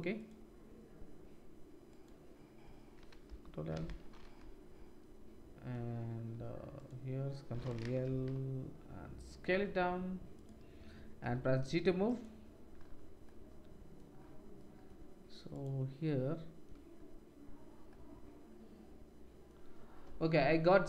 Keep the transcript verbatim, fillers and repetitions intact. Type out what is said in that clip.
Okay control L and uh, here's control L and scale it down and press G to move. So here okay I got